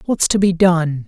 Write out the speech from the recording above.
What's to be done?